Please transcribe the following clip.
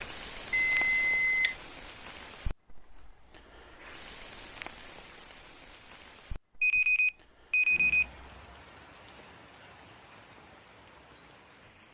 (no speech)